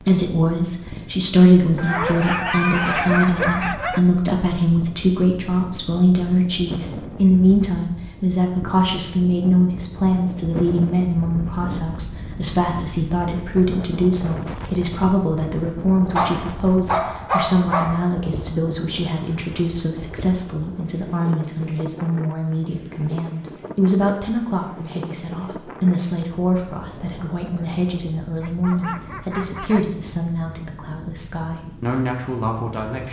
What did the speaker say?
As it was, she started when he appeared at the end of the side of him, and looked up at him with 2 great drops rolling down her cheeks. In the meantime, Mazeppa cautiously made known his plans to the leading men among the Cossacks, as fast as he thought it prudent to do so. It is probable that the reforms which he proposed were somewhat analogous to those which he had introduced so successfully into the armies under his own more immediate command. It was about 10 o'clock when Hetty set off, and the slight hoarfrost that had whitened the hedges in the early morning had disappeared as the sun mounted the cloudless sky. No natural love or dialect